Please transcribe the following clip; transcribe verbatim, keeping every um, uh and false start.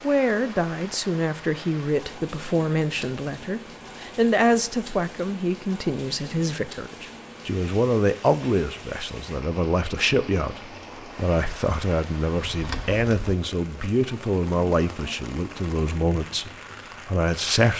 Ware died soon after he writ the before-mentioned letter, and as to Thwackum, he continues at his vicarage. She was one of the ugliest vessels that ever left a shipyard, and I thought I had never seen anything so beautiful in my life as she looked in those moments, and I had certainly